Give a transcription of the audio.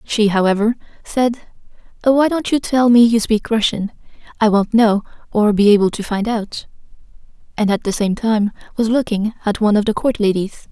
She, however, said, "Why don't you tell me you speak Russian? I won't know or be able to find out," and at the same time was looking at one of the court ladies.